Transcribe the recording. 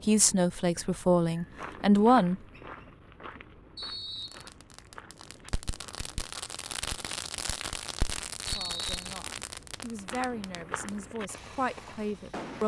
Huge snowflakes were falling, and one while going on. He was very nervous and his voice quite quavered.